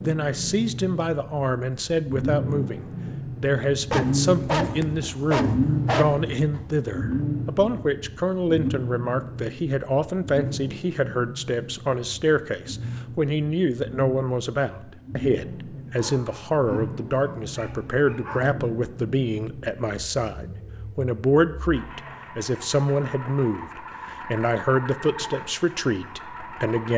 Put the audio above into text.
Then I seized him by the arm and said without moving, "There has been something in this room, gone in thither." Upon which Colonel Linton remarked that he had often fancied he had heard steps on his staircase, when he knew that no one was about. Ahead, as in the horror of the darkness I prepared to grapple with the being at my side, when a board creaked as if someone had moved, and I heard the footsteps retreat, and again